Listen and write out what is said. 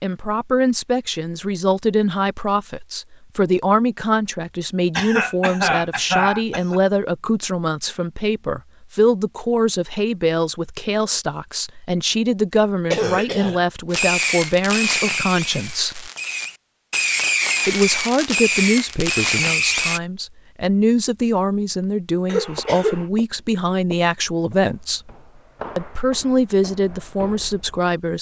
Improper inspections resulted in high profits, for the Army contractors made uniforms out of shoddy and leather accoutrements from paper, filled the cores of hay bales with kale stalks, and cheated the government right and left without forbearance or conscience. It was hard to get the newspapers in those times, and news of the armies and their doings was often weeks behind the actual events. I personally visited the former subscribers